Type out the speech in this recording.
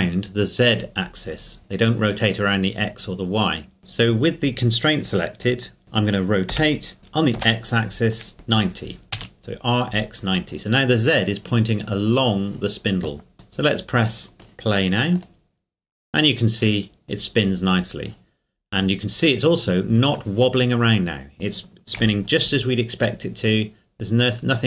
around the Z axis. They don't rotate around the X or the Y. So with the constraint selected, I'm going to rotate on the X axis 90. So RX90. So now the Z is pointing along the spindle. So let's press play now. And you can see it spins nicely. And you can see it's also not wobbling around now. It's spinning just as we'd expect it to. There's nothing